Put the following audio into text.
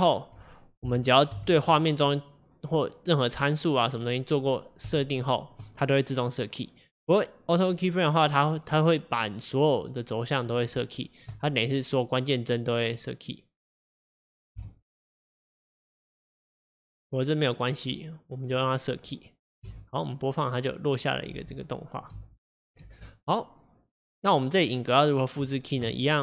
后，我们只要对画面中或任何参数啊什么东西做过设定后，它都会自动设 key。不过 auto keyframe 的话，它会把你所有的轴向都会设 key， 它等于是所有关键帧都会设 key。我这没有关系，我们就让它设 key。好，我们播放，它就落下了一个这个动画。好，那我们这里影格要如何复制 key 呢？一样，